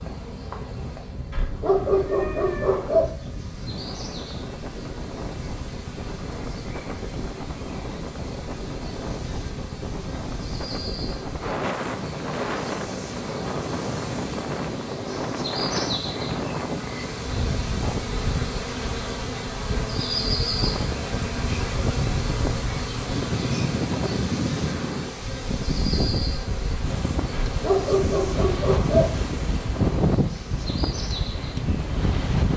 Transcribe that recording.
(no speech)